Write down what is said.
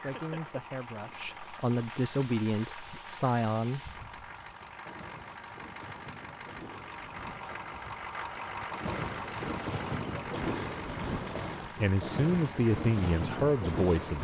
striking the hairbrush on the disobedient scion. And as soon as the Athenians heard the voice of